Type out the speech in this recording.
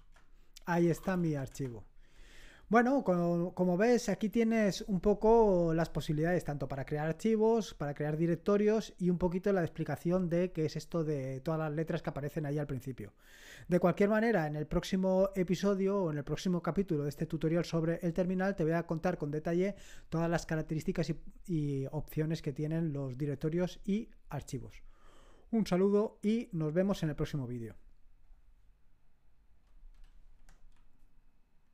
Ahí está mi archivo. Bueno, como ves, aquí tienes un poco las posibilidades tanto para crear archivos, para crear directorios y un poquito la explicación de qué es esto de todas las letras que aparecen ahí al principio. De cualquier manera, en el próximo episodio o en el próximo capítulo de este tutorial sobre el terminal te voy a contar con detalle todas las características y opciones que tienen los directorios y archivos. Un saludo y nos vemos en el próximo vídeo.